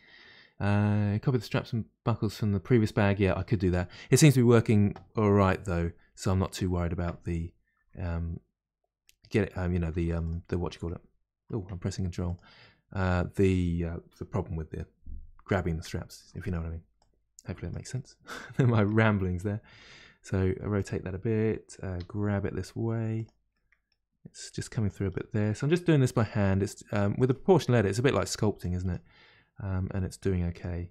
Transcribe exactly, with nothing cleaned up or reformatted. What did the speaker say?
Uh, copy the straps and buckles from the previous bag. Yeah, I could do that. It seems to be working all right though, so I'm not too worried about the um, get it. Um, you know the um, the what you call it. Oh, I'm pressing Control. Uh, the uh, the problem with the grabbing the straps, if you know what I mean. Hopefully that makes sense. My ramblings there. So I rotate that a bit. Uh, grab it this way. It's just coming through a bit there. So I'm just doing this by hand. It's um, with a proportional edit. It's a bit like sculpting, isn't it? Um, and it's doing okay.